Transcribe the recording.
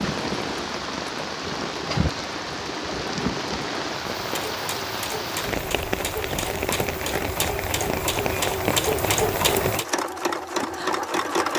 (no speech)